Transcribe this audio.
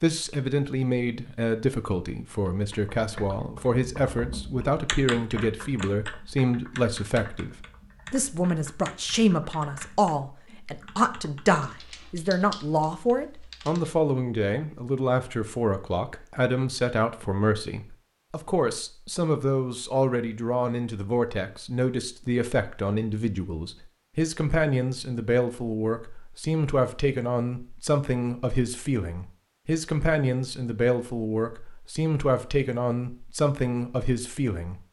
This evidently made a difficulty for Mr. Caswall, for his efforts, without appearing to get feebler, seemed less effective. This woman has brought shame upon us all, and ought to die. Is there not law for it? On the following day, a little after 4 o'clock, Adam set out for Mercy. Of course, some of those already drawn into the vortex noticed the effect on individuals. His companions in the baleful work seemed to have taken on something of his feeling. His companions in the baleful work seemed to have taken on something of his feeling.